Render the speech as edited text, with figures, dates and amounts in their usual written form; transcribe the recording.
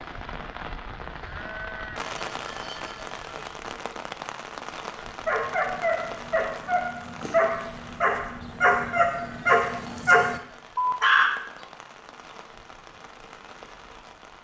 (no speech)